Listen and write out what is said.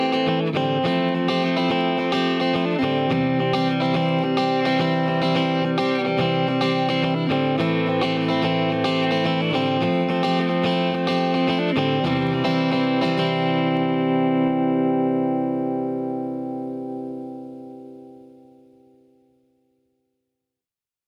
(no speech)